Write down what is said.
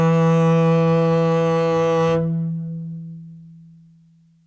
(no speech)